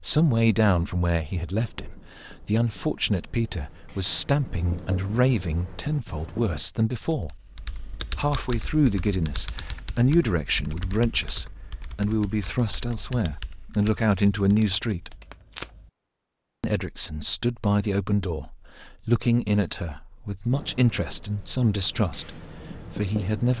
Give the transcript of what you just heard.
Some way down from where he had left him, the unfortunate Peter was stamping and raving tenfold worse than before. Half way through the giddiness a new direction would wrench us, and we would be thrust elsewhere, and look out into a new street. Edricson stood by the open door, looking in at her with much interest and some distrust, for he had never